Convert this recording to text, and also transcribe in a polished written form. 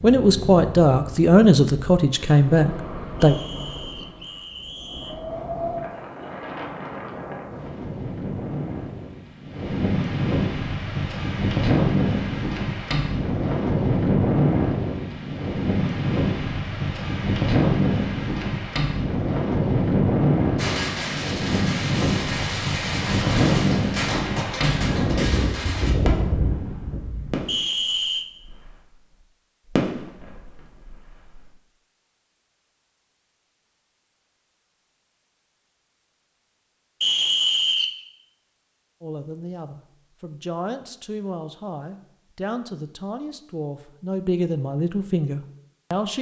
When it was quite dark, the owners of the cottage came back. Taller than the other, from giants 2 miles high down to the tiniest dwarf no bigger than my little finger. Now she